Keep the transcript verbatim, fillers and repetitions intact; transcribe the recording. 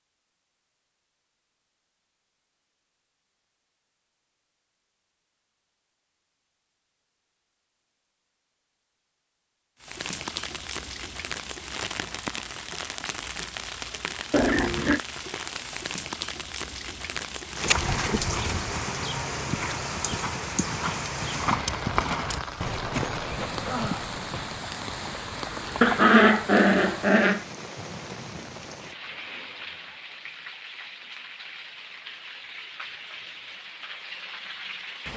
(no speech)